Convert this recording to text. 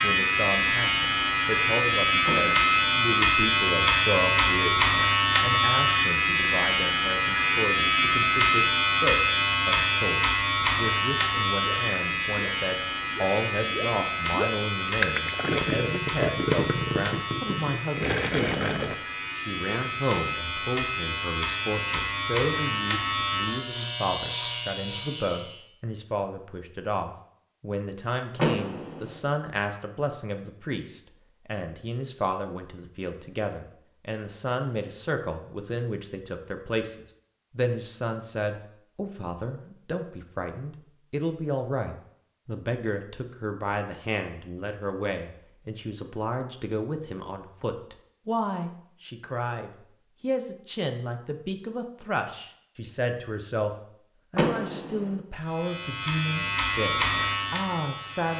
when the storm happened. They told him what he said. He repeated the like job creation and asked him to divide the inheritance for them. It consisted first of a sword, with which in one hand one said, "All heads off, mine only remains." Every head fell to the ground. "What of my husband?" said Eve. She ran home and told him her misfortune. So the youth, with leave of his father, got into the boat, and his father pushed it off. When the time came, the son asked a blessing of the priest, and he and his father went to the field together, and the son made a circle within which they took their places. Then his son said, "Oh, father, don't be frightened, it'll be all right." The beggar took her by the hand and led her away, and she was obliged to go with him on foot. "Why," she cried, "he has a chin like the beak of a thrush." She said to herself, "Am I still in the power of the demon?" Then, "Ah, sad